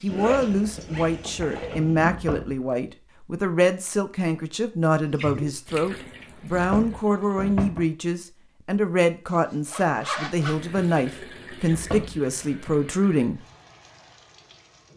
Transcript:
He wore a loose white shirt, immaculately white, with a red silk handkerchief knotted about his throat, brown corduroy knee breeches, and a red cotton sash with the hilt of a knife conspicuously protruding.